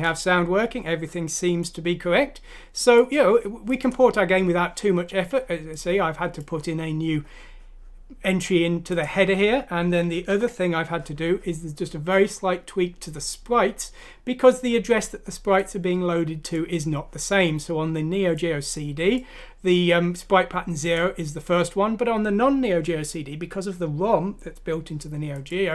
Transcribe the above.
have sound working, everything seems to be correct. So, you know, we can port our game without too much effort. As you see, I've had to put in a new entry into the header here, and then the other thing I've had to do is there's just a very slight tweak to the sprites, because the address that the sprites are being loaded to is not the same. So on the Neo Geo CD, the sprite pattern 0 is the first one, but on the non-Neo Geo CD, because of the ROM that's built into the Neo Geo,